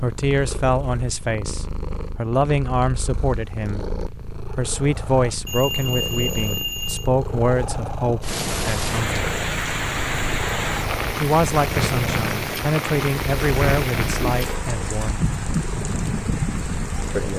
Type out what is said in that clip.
Her tears fell on his face. Her loving arms supported him. Her sweet voice, broken with weeping, spoke words of hope and comfort. He was like the sunshine, penetrating everywhere with its light and warmth.